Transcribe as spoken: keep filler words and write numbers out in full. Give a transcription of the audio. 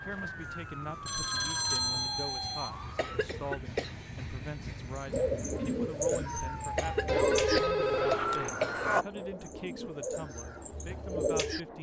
Care must be taken not to put the yeast in when the dough is hot, as it will scald and, and prevents its rising. Heat it with a rolling pin for half an hour, turning it about thin. Cut it into cakes with a tumbler. Bake them about fifteen